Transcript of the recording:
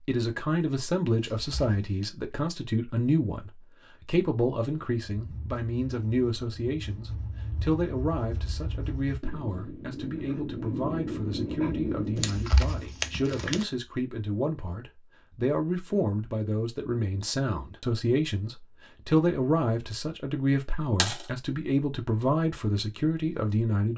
It is a kind of assemblage of societies that constitute a new one, capable of increasing, by means of new associations, till they arrive to such a degree of power as to be able to provide for the security of the united body. Should abuses creep into one part, they are reformed by those that remain sound. Associations, till they arrive to such a degree of power as to be able to provide for the security of the united